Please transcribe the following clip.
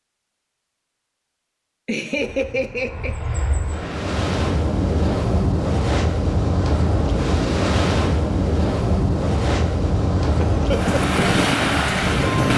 (no speech)